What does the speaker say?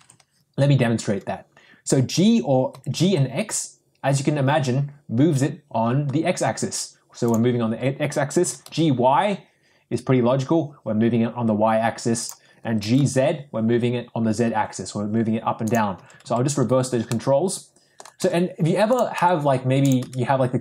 Let me demonstrate that. So g and x, as you can imagine, moves it on the x-axis. So we're moving on the x-axis. gy is pretty logical. We're moving it on the y-axis. And gz, we're moving it on the z-axis. We're moving it up and down. So I'll just reverse those controls. So, and if you ever have like, maybe you have like the